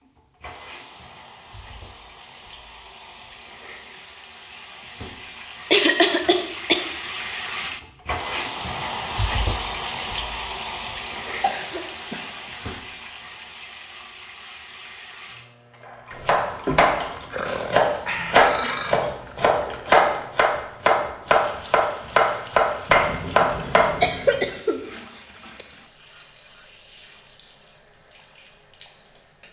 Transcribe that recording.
(no speech)